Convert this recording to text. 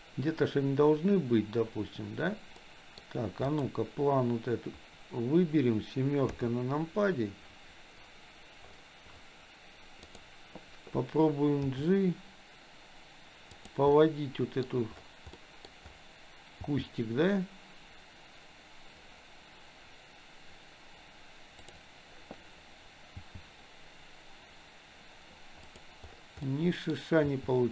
Где-то же они должны быть, допустим, да? Так, а ну-ка, план вот этот выберем. 7 на нампаде. Попробуем G. Поводить вот эту кустик, да? Ни шиша не получилось.